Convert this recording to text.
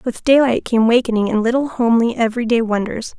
With daylight came wakening and little homely everyday wonders.